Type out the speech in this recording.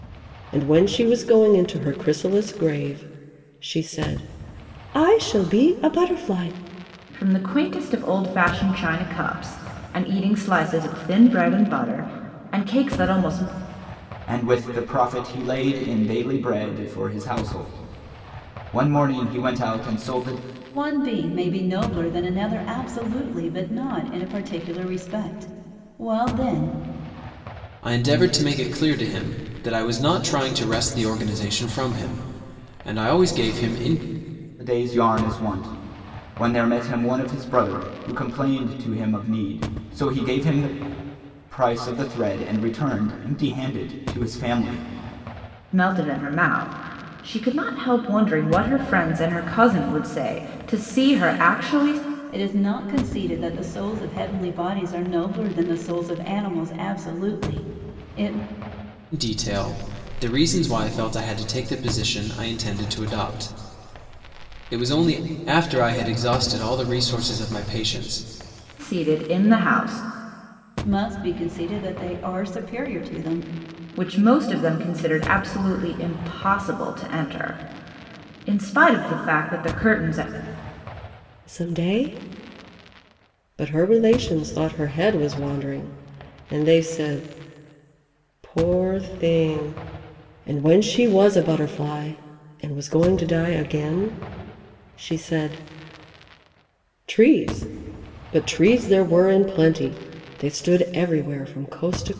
And when she was going into her chrysalis grave, she said, "I shall be a butterfly." From the quaintest of old-fashioned china cups, and eating slices of thin bread and butter, and cakes that almost... And with the prophet he laid in daily bread for his household. One morning he went out and sold it. One being may be nobler than another absolutely, but not in a particular respect. Well then... I endeavored to make it clear to him that I was not trying to wrest the organization from him, and I always gave him the day's yarn as wont, when there met him one of his brother, who complained to him of need. So he gave him the price of the thread and returned empty-handed to his family. Melted in her mouth. She could not help wondering what her friends and her cousin would say to see her actually... It is not conceded that the souls of heavenly bodies are nobler than the souls of animals, absolutely. In detail, the reasons why I felt I had to take the position I intended to adopt. It was only after I had exhausted all the resources of my patients. Seated in the house. Must be conceded that they are superior to them. Which most of them considered absolutely impossible to enter, in spite of the fact that the curtains... Someday? But her relations thought her head was wandering, and they said, "Poor thing." And when she was a butterfly, and was going to die again, she said, "Trees." But trees there were in plenty. They stood everywhere from coast to